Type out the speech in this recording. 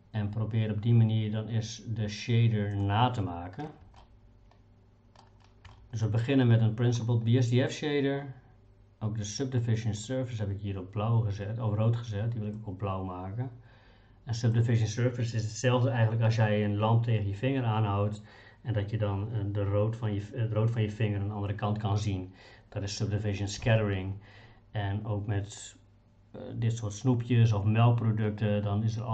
En probeer op die manier dan eens de shader na te maken. Dus we beginnen met een Principled BSDF shader. Ook de Subdivision Surface heb ik hier op blauw gezet, of rood gezet, die wil ik ook op blauw maken. En Subdivision Surface is hetzelfde eigenlijk als jij een lamp tegen je vinger aanhoudt en dat je dan het rood van je vinger aan de andere kant kan zien. Dat is Subdivision Scattering. En ook met dit soort snoepjes of melkproducten, dan is er